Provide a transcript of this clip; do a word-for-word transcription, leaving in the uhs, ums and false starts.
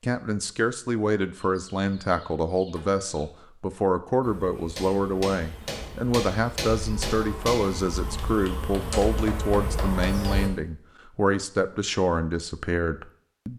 Captain scarcely waited for his land tackle to hold the vessel before a quarter-boat was lowered away, and with a half-dozen sturdy fellows as its crew pulled boldly towards the main landing, where he stepped ashore and disappeared.